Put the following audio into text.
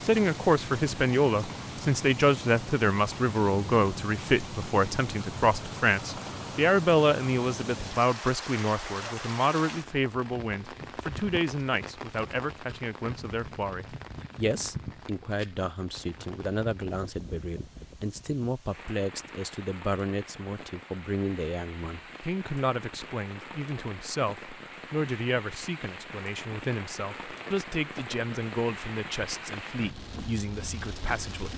setting a course for Hispaniola, since they judged that thither must Rivarol go to refit before attempting to cross to France. The Arabella and the Elizabeth plowed briskly northward with a moderately favorable wind for 2 days and nights without ever catching a glimpse of their quarry. Yes? Inquired Durham Sweeting with another glance at Beryl, and still more perplexed as to the baronet's motive for bringing the young man. Payne could not have explained, even to himself, nor did he ever seek an explanation within himself. Let us take the gems and gold from their chests and flee, using the secret passageway.